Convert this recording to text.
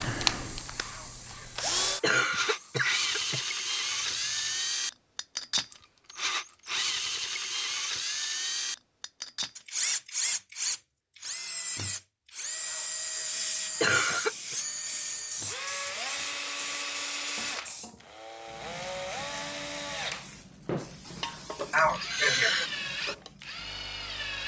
Ouch, get here.